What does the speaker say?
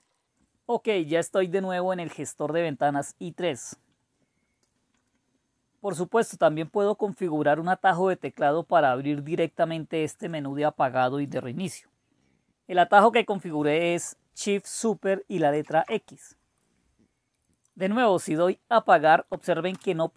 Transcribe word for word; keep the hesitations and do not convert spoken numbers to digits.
Ok, ya estoy de nuevo en el gestor de ventanas i tres. Por supuesto, también puedo configurar un atajo de teclado para abrir directamente este menú de apagado y de reinicio. El atajo que configuré es Shift Super y la letra X. De nuevo, si doy apagar, observen que no